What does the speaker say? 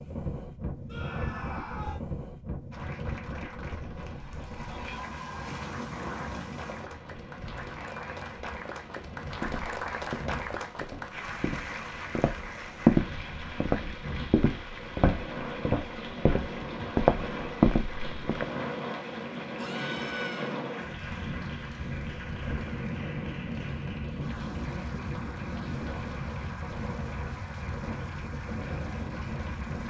(no speech)